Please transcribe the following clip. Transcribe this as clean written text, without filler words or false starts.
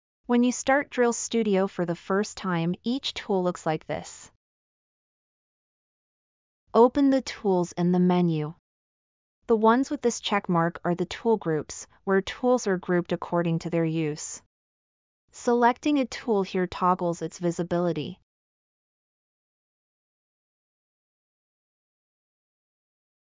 When you start Drill Studio for the first time, each tool looks like this. Open the tools in the menu. The ones with this check mark are the tool groups, where tools are grouped according to their use. Selecting a tool here toggles its visibility.